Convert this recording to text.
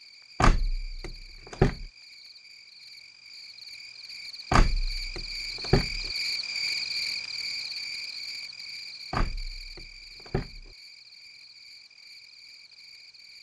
(no speech)